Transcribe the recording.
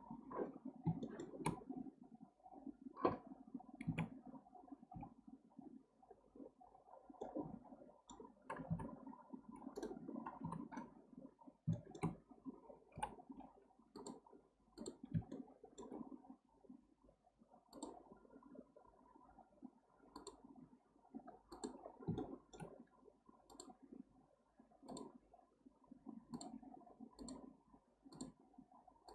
(no speech)